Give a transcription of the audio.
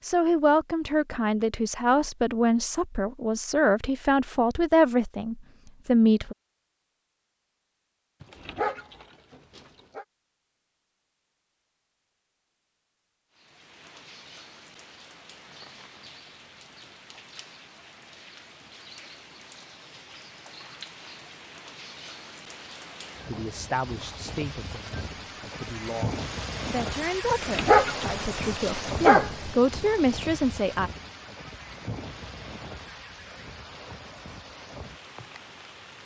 So he welcomed her kindly to his house, but when supper was served he found fault with everything. The meat to the established state of things and to be lost. Better and better, cried Topklufia. Now, go to your mistress and say